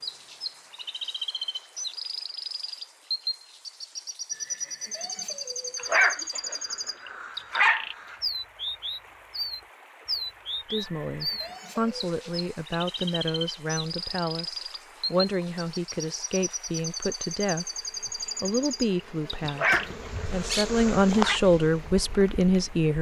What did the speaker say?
Dismally, consolately about the meadows round the palace, wondering how he could escape being put to death, a little bee flew past, and settling on his shoulder whispered in his ear,